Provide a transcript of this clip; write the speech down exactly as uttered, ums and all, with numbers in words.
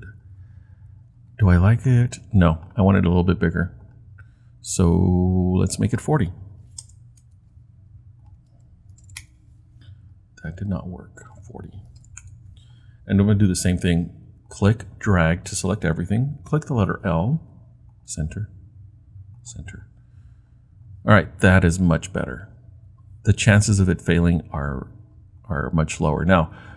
Do I like it? No, I want it a little bit bigger. So let's make it forty. That did not work. forty. And I'm going to do the same thing. Click, drag to select everything. Click the letter L. Center. Center. All right, that is much better. The chances of it failing are, are much lower. Now,